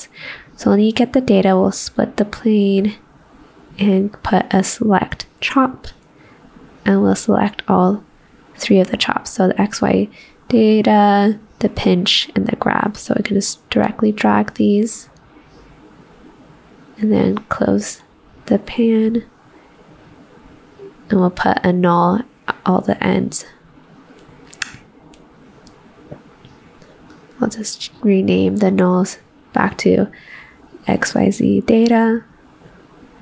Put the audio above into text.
So when you get the data, we'll split the plane and put a select chop, and we'll select all 3 of the chops. So the XY data, the pinch, and the grab. So we can just directly drag these and then close the pan, and we'll put a null at all the ends. I'll just rename the nulls back to XYZ data.